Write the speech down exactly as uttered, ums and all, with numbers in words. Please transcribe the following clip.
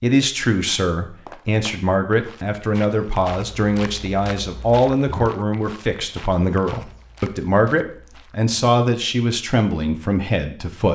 "It is true, sir," answered Margaret, after another pause, during which the eyes of all in the court room were fixed upon the girl. He looked at Margaret, and saw that she was trembling from head to foot.